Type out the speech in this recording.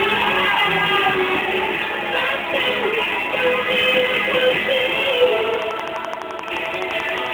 (no speech)